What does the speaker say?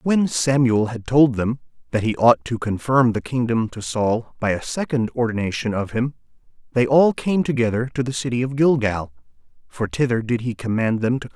When Samuel had told them that he ought to confirm the kingdom to Saul by a second ordination of him, they all came together to the city of Gilgal, for thither did he command them to